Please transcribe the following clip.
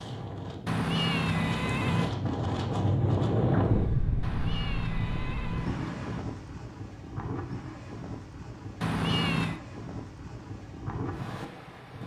(no speech)